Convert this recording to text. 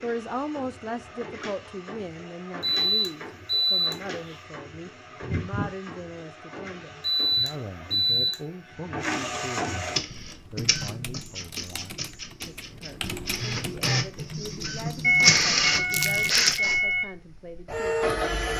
For it is almost less difficult to win than not to lose, so my mother has told me, in modern journalistic London. Now then, he heard all sorts of stories, very finely told me. She added that she would be glad to be consulted with the very success I contemplated.